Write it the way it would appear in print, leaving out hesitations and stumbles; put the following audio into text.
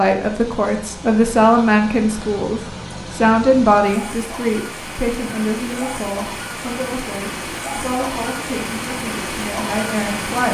light of the courts of the Salamancan schools, sound in body, discreet, patient under human soul, humble of voice, saw the false king, a knight-errant squire.